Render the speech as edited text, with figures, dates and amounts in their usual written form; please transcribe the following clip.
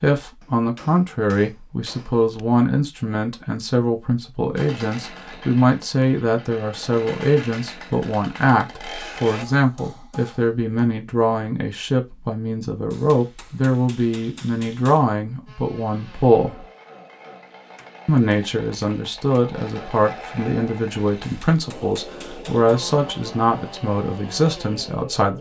If, on the contrary, we suppose one instrument and several principal agents, we might say that there are several agents, but one act. For example, if there be many drawing a ship by means of a rope, there will be many drawing, but one pull. Human nature is understood as apart from the individuating principles, whereas such is not its mode of existence outside